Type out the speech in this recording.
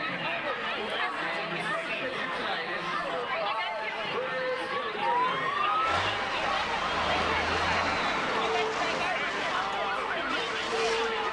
(no speech)